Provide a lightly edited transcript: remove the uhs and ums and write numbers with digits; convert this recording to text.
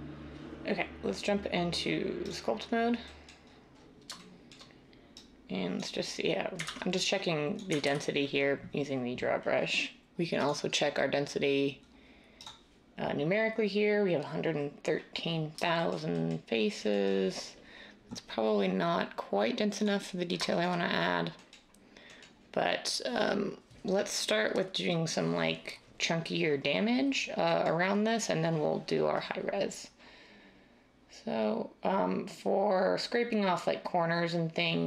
Okay, let's jump into sculpt mode. And let's just see how, I'm just checking the density here using the draw brush. We can also check our density numerically here. We have 113,000 faces. It's probably not quite dense enough for the detail I want to add. But let's start with doing some like chunkier damage around this, and then we'll do our high res. So for scraping off like corners and things,